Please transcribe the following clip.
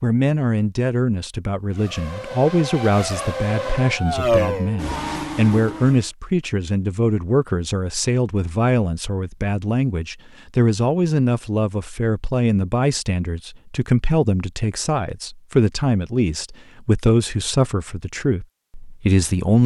where men are in dead earnest about religion, it always arouses the bad passions of bad men, and where earnest preachers and devoted workers are assailed with violence or with bad language, there is always enough love of fair play in the bystanders to compel them to take sides, for the time at least, with those who suffer for the truth. It is the only